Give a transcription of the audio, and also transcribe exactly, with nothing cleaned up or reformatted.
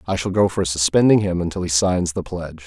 I shall go for suspending him until he signs the pledge.